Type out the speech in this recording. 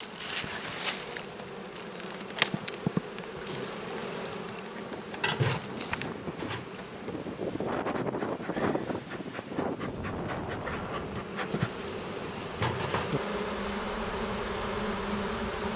(no speech)